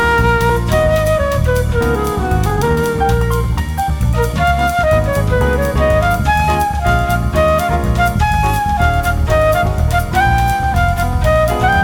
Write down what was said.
(no speech)